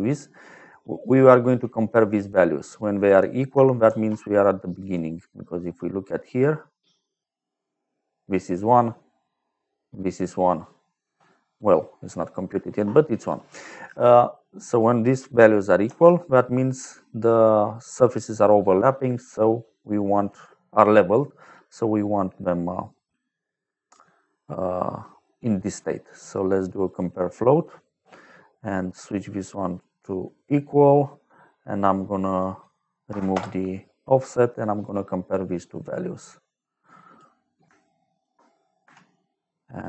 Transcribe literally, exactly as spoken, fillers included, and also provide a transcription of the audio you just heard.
This, we are going to compare these values. When they are equal, that means we are at the beginning, because if we look at here, this is one, this is one. Well, it's not computed yet, but it's one. Uh, so when these values are equal, that means the surfaces are overlapping, so we want, are leveled, so we want them uh, uh, in this state. So let's do a compare float and switch this one to equal, and I'm gonna remove the offset and I'm gonna compare these two values.